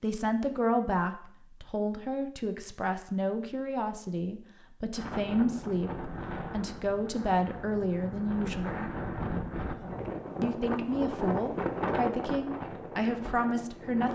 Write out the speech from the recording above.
They sent the girl back, told her to express no curiosity, but to feign sleep, and to go to bed earlier than usual. "You think me a fool?" cried the king. "I have promised her nothing.